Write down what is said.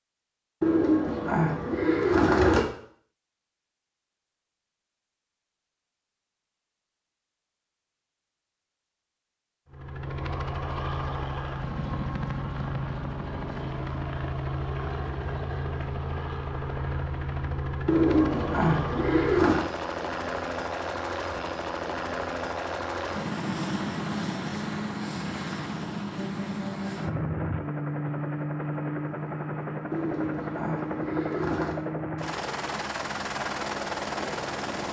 (no speech)